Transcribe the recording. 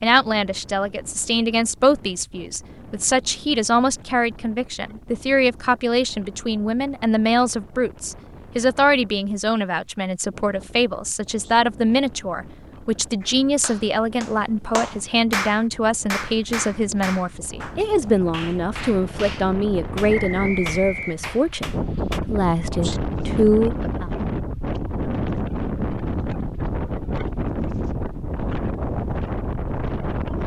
An outlandish delegate sustained against both these views, with such heat as almost carried conviction, the theory of copulation between women and the males of brutes, his authority being his own avouchment in support of fables, such as that of the Minotaur, which the genius of the elegant Latin poet has handed down to us in the pages of his Metamorphoses. It has been long enough to inflict on me a great and undeserved misfortune. The last is too